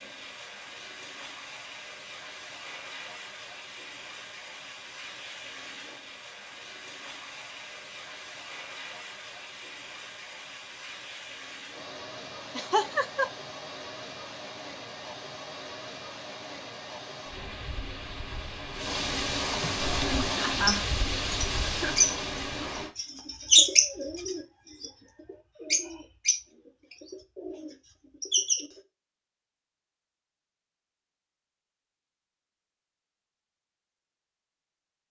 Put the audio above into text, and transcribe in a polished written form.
(no speech)